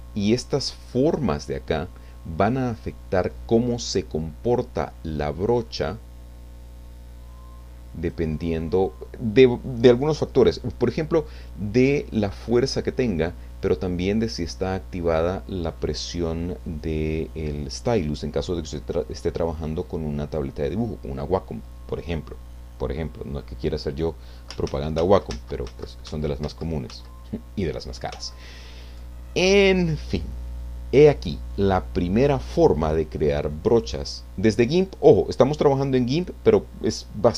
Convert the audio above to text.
Y estas formas de acá van a afectar cómo se comporta la brocha dependiendo de algunos factores. Por ejemplo, de la fuerza que tenga, pero también de si está activada la presión del stylus en caso de que usted esté trabajando con una tableta de dibujo, con una Wacom, por ejemplo. No es que quiera hacer yo propaganda Wacom, pero pues son de las más comunes y de las más caras. En fin, he aquí la primera forma de crear brochas desde GIMP. Ojo, estamos trabajando en GIMP, pero es bastante